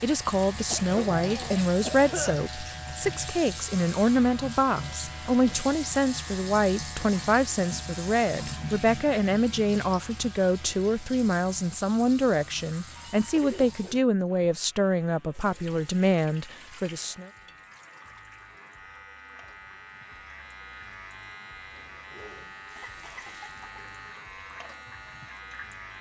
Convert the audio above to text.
It is called the Snow White and Rose Red soap. 6 cakes in an ornamental box. Only 20 cents for the white, 25 cents for the red. Rebecca and Emma Jane offered to go 2 or 3 miles in some one direction and see what they could do in the way of stirring up a popular demand for the snow.